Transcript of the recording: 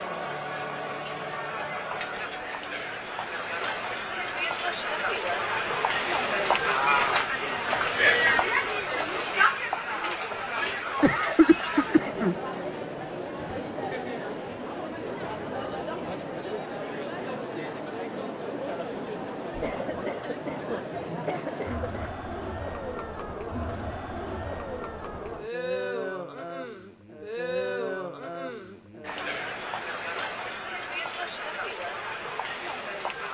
(no speech)